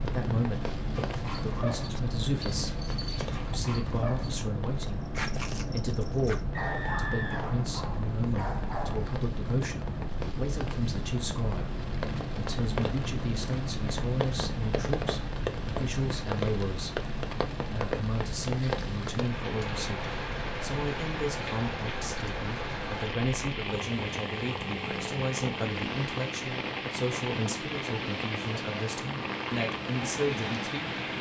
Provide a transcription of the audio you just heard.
At that moment, the priest Mentezufis, preceded by an officer-in-waiting, entered the hall to beg the prince and Momomo to a public devotion. Later comes the chief scribe, who tells me which of the estates of His Holiness and their troops, officials and labourers I have command to send me in return for all received. So I end this compact statement of the Renaissance religion, which I believe to be crystallizing out of the intellectual, social and spiritual confusions of this time. Let insert the decree